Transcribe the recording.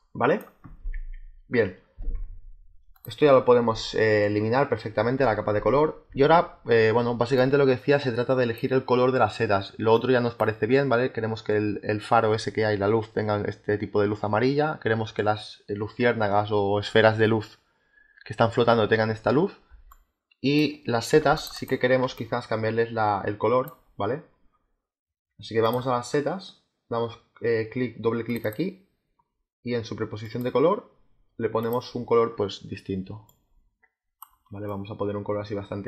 ¿vale? Bien. Esto ya lo podemos eliminar perfectamente, la capa de color. Y ahora, bueno, básicamente lo que decía, se trata de elegir el color de las setas. Lo otro ya nos parece bien, ¿vale? Queremos que el faro ese que hay, la luz, tengan este tipo de luz amarilla. Queremos que las luciérnagas o esferas de luz que están flotando tengan esta luz. Y las setas sí que queremos quizás cambiarles el color, ¿vale? Así que vamos a las setas, damos doble clic aquí y en superposición de color le ponemos un color pues distinto. Vale, vamos a poner un color así bastante